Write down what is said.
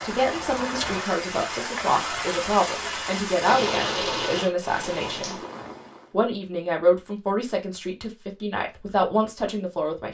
To get in some of the streetcars about 6 o'clock is a problem, and to get out again is an assassination. One evening I rode from 42nd Street to 59th without once touching the floor with my